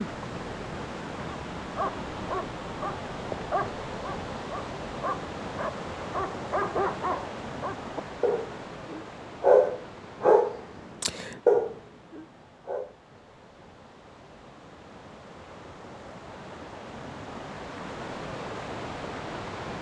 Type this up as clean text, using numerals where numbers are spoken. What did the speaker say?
(no speech)